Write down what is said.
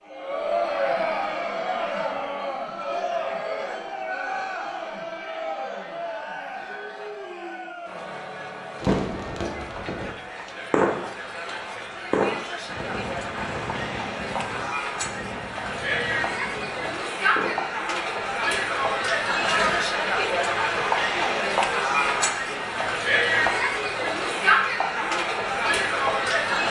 (no speech)